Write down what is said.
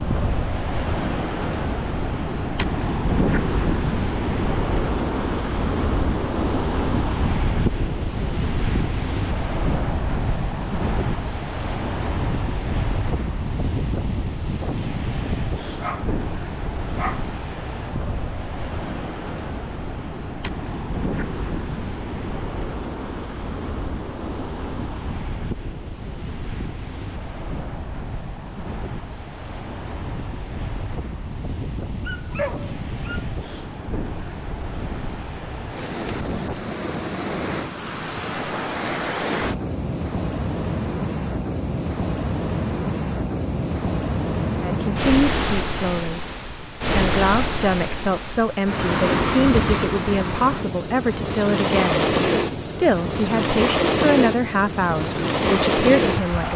And continued to beat slowly. Danglars' stomach felt so empty that it seemed as if it would be impossible ever to fill it again. Still, he had patience for another half hour, which appeared to him like